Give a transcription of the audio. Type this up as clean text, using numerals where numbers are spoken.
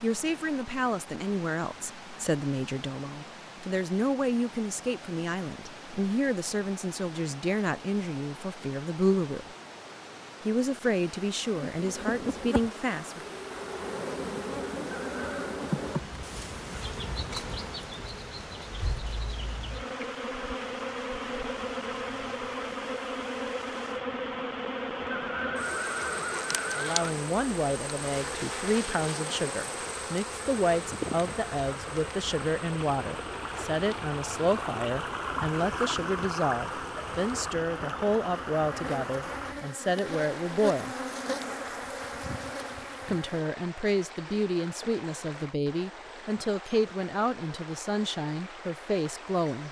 "You're safer in the palace than anywhere else," said the major domo, "for there's no way you can escape from the island, and here the servants and soldiers dare not injure you for fear of the Boolooroo." He was afraid, to be sure, and his heart was beating fast. Allowing 1 white of an egg to 3 pounds of sugar. Mix the whites of the eggs with the sugar and water. Set it on a slow fire and let the sugar dissolve. Then stir the whole up well together and set it where it will boil. Welcomed her and praised the beauty and sweetness of the baby until Kate went out into the sunshine, her face glowing.